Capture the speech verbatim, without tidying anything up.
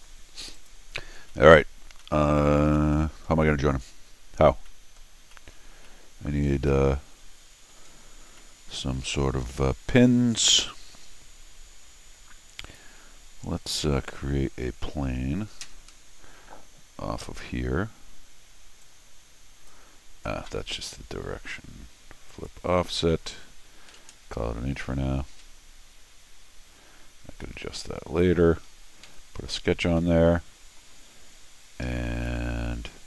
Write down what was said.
Alright. Uh, how am I going to join him? How? I need uh, some sort of uh, pins. Let's uh, create a plane off of here. Ah, that's just the direction. Flip offset. Call it an inch for now. I could adjust that later. Put a sketch on there. And